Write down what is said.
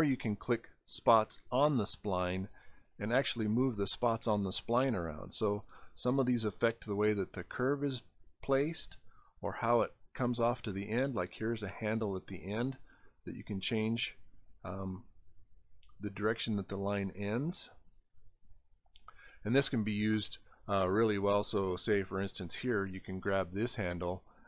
you can click spots on the spline and actually move the spots on the spline around. So some of these affect the way that the curve is placed or how it comes off to the end. Like here's a handle at the end that you can change the direction that the line ends. And this can be used really well. So say for instance here you can grab this handle